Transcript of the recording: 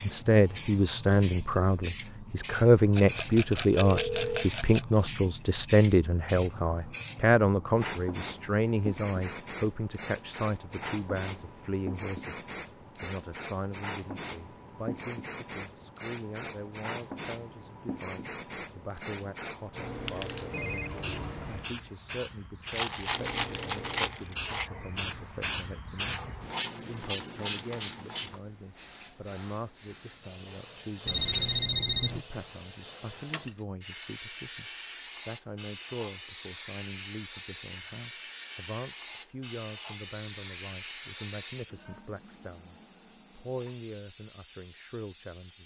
Instead, he was standing proudly, his curving neck beautifully arched, his pink nostrils distended and held high. Cad, on the contrary, was straining his eyes, hoping to catch sight of the two bands of fleeing horses. But not a sign of them did he see. Fighting, kicking, screaming out their wild challenges of defiance, the battle waxed hotter and faster. My features certainly betrayed the effect of this unexpected attack upon my professional equanimity. The impulse came again to look behind me, but I mastered it this time without choosing. Mrs. Packard was utterly devoid of superstition. That I made sure of before signing the lease of this old house. Advanced a few yards from the band on the right was a magnificent black stallion, pawing the earth and uttering shrill challenges.